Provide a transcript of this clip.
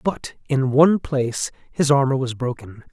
But in one place his armor was broken,